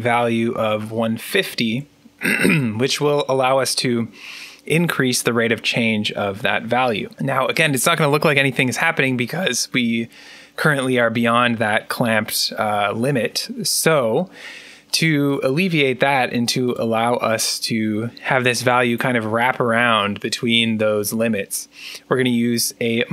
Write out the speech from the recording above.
value of 150, which will allow us to increase the rate of change of that value. Now, again, it's not going to look like anything is happening because we currently are beyond that clamped limit. So to alleviate that and to allow us to have this value kind of wrap around between those limits, we're going to use a